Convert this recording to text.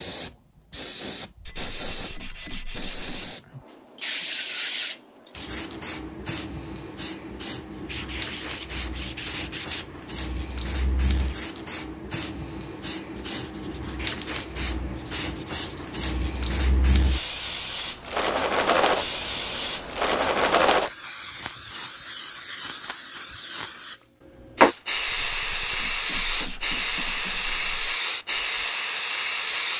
(no speech)